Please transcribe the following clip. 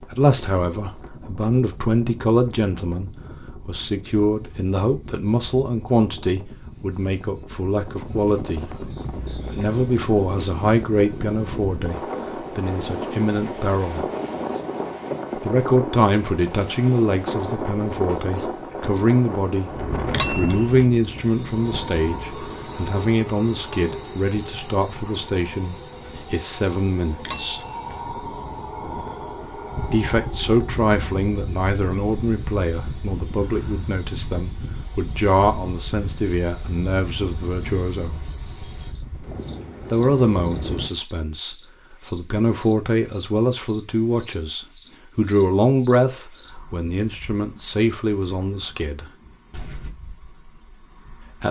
At last, however, a band of 20 coloured gentlemen was secured in the hope that muscle and quantity would make up for lack of quality, but never before has a high-grade pianoforte been in such imminent peril. The record time for detaching the legs of the pianoforte, covering the body, removing the instrument from the stage, and having it on the skid ready to start for the station is 7 minutes. Defects so trifling that neither an ordinary player nor the public would notice them would jar on the sensitive ear and nerves of the virtuoso. There were other moments of suspense, for the pianoforte as well as for the two watchers, who drew a long breath when the instrument safely was on the skid.